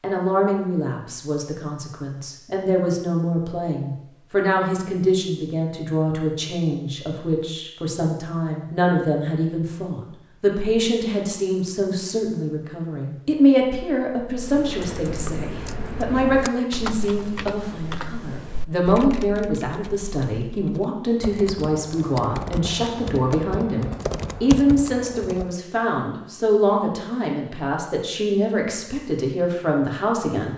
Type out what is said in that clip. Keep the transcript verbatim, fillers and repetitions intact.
An alarming relapse was the consequence, and there was no more playing; for now his condition began to draw to a change of which, for some time, none of them had even thought. The patient had seemed so certainly recovering. It may appear a presumptuous thing to say, but my recollection seemed of a finer color. The moment Mary was out of the study, he walked into his wife's boudoir and shut the door behind him. Even since the ring was found, so long a time had passed that she never expected to hear from the house again.